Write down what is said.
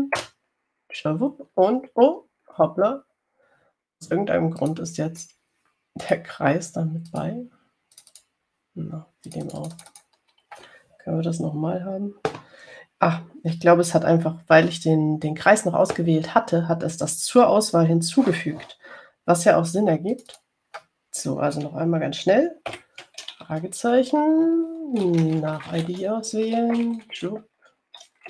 Schwupp und oh, hoppla. Aus irgendeinem Grund ist jetzt der Kreis dann mit bei. Na, wie dem auch. Können wir das nochmal haben? Ach, ich glaube, es hat einfach, weil ich den Kreis noch ausgewählt hatte, hat es das zur Auswahl hinzugefügt. Was ja auch Sinn ergibt. So, also noch einmal ganz schnell. Fragezeichen. Nach ID auswählen. Schwupp.